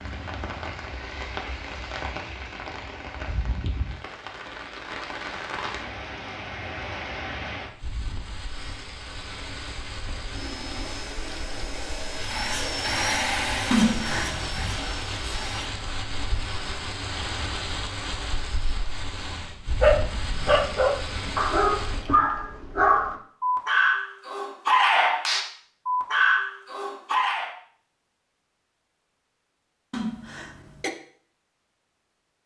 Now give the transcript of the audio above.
(no speech)